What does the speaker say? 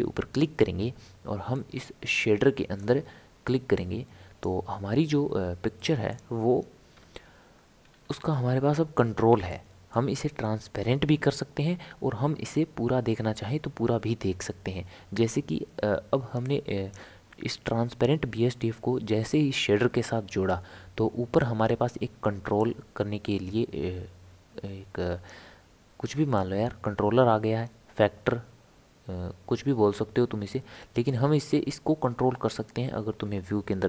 ऊपर क्लिक करेंगे और हम इस शेडर के अंदर क्लिक करेंगे तो हमारी जो पिक्चर है वो उसका हमारे पास अब कंट्रोल है। हम इसे ट्रांसपेरेंट भी कर सकते हैं और हम इसे पूरा देखना चाहें तो पूरा भी देख सकते हैं। जैसे कि अब हमने इस ट्रांसपेरेंट BSDF को जैसे ही शेडर के साथ जोड़ा तो ऊपर हमारे पास एक कंट्रोल करने के लिए एक कुछ भी मान लो यार, कंट्रोलर आ गया है, फैक्टर कुछ भी बोल सकते हो तुम इसे, लेकिन हम इससे इसको कंट्रोल कर सकते हैं। अगर तुम्हें व्यू के अंदर